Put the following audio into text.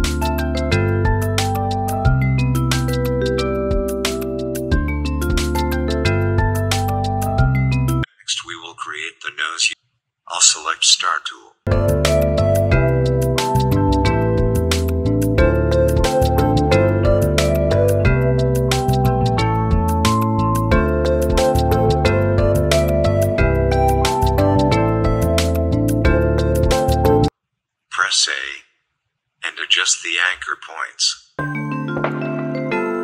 Next we will create the nose. I'll select Star Tool. Press A and adjust the anchor points.